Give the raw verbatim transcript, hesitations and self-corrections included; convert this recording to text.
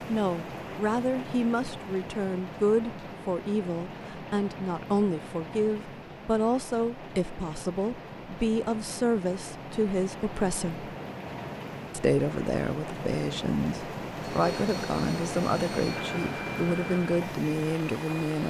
No, rather he must return good for evil, and not only forgive, but also, if possible, be of service to his oppressor. Stayed over there with the Phaeacians, or I could have gone to some other great chief who would have been good to me and given me an